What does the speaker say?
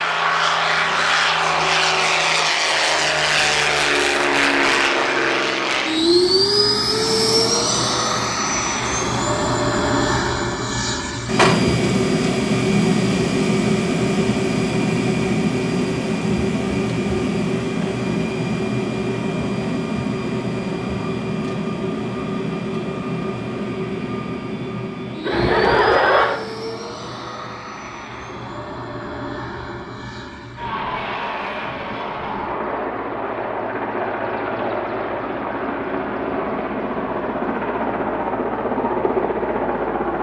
(no speech)